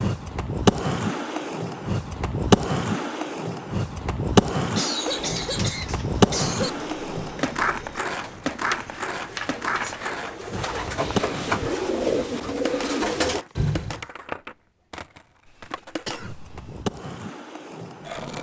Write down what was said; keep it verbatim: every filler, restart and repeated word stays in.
(no speech)